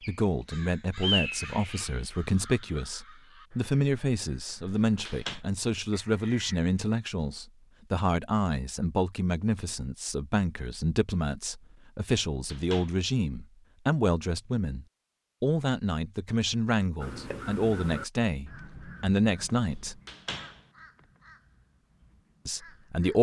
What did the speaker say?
The gold and red epaulettes of officers were conspicuous. The familiar faces of the Menshevik and socialist revolutionary intellectuals. The hard eyes and bulky magnificence of bankers and diplomats, officials of the old regime, and well-dressed women. All that night the commission wrangled, and all the next day, and the next night. And the